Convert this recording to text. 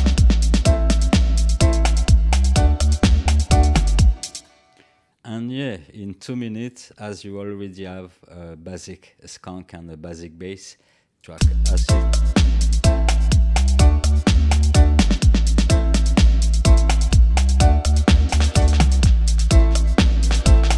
And yeah, in 2 minutes, as you already have a basic skunk and a basic bass track.